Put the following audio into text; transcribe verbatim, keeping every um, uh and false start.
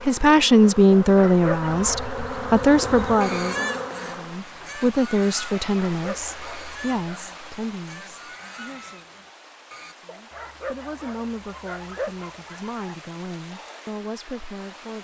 His passions being thoroughly aroused, a thirst for blood was him, with a thirst for tenderness. Yes, tenderness. Yes, sir. But it was a moment before he could make up his mind to go in, or was prepared for